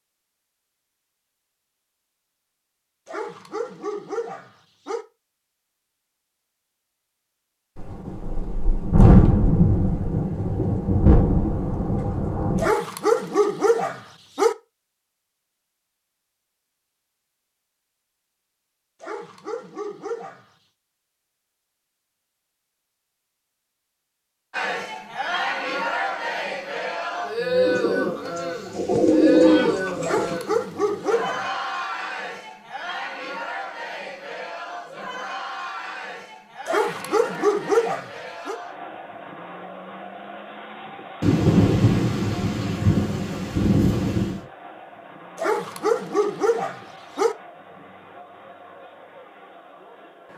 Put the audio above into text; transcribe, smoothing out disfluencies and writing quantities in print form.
(no speech)